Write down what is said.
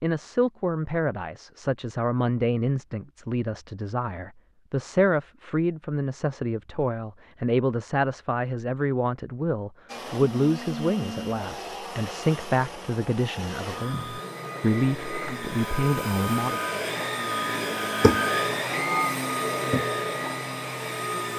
In a silkworm paradise, such as our mundane instincts lead us to desire, the seraph, freed from the necessity of toil, and able to satisfy his every want at will, would lose his wings at last, and sink back to the condition of a bird. Relief repaid our model.